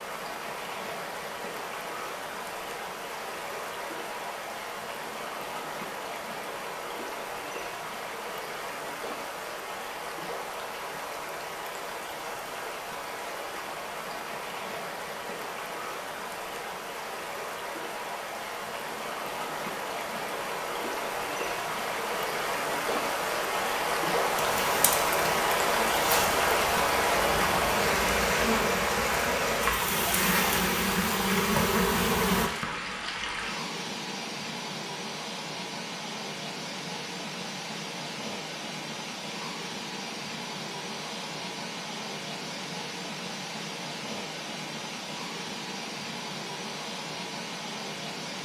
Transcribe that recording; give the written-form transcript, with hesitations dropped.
(no speech)